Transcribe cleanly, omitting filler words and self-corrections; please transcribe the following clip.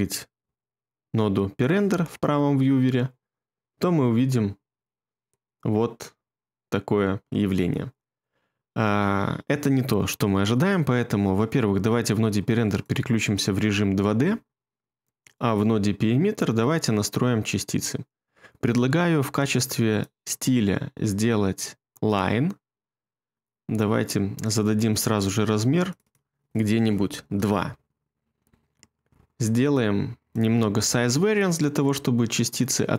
ноду PRender в правом вьювере, то мы увидим вот такое явление. Это не то, что мы ожидаем, поэтому, во-первых, давайте в ноде PRender переключимся в режим 2D, а в ноде PEmitter давайте настроим частицы. Предлагаю в качестве стиля сделать line. Давайте зададим сразу же размер где-нибудь 2. Сделаем немного size variance для того, чтобы частицы